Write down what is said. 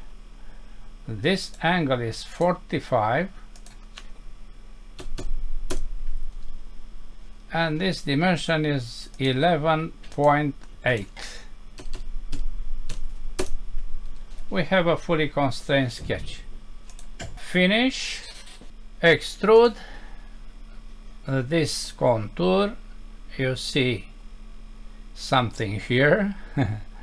This angle is 45 and this dimension is 11.8. We have a fully constrained sketch. Finish. Extrude this contour. You see something here.